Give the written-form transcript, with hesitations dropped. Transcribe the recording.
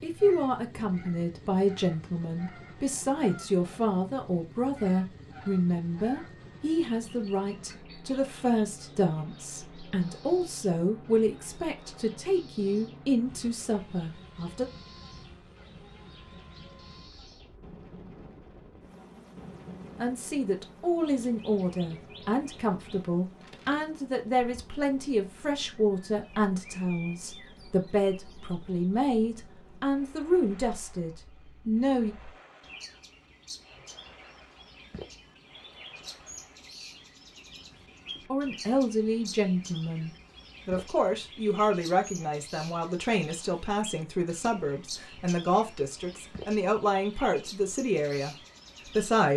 If you are accompanied by a gentleman besides your father or brother, remember he has the right to the first dance and also will expect to take you into supper after. And see that all is in order and comfortable, and that there is plenty of fresh water and towels, the bed properly made and the room dusted. No. Or an elderly gentleman. But of course, you hardly recognize them while the train is still passing through the suburbs and the golf districts and the outlying parts of the city area. Besides,